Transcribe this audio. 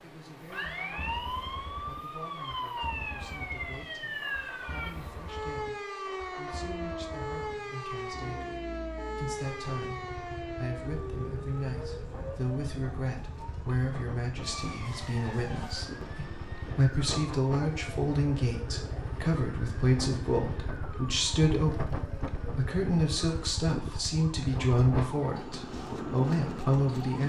It was a very hard, but the bowmen approached received a great tip. Having a fresh gale, we soon reached the harbor and cast anchor. Since that time, I have writ them every night, though with regret, whereof your majesty has been a witness. I perceived a large folding gate, covered with plates of gold, which stood open. A curtain of silk stuff seemed to be drawn before it. A lamp hung over the